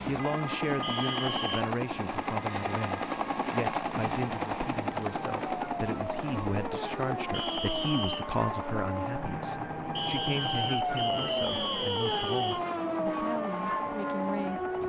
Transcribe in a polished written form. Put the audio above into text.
He had long shared the universal veneration for Father Madeleine, yet, by dint of repeating to herself that it was he who had discharged her, that he was the cause of her unhappiness, she came to hate him also, and most of all, the battalion, waking Ray.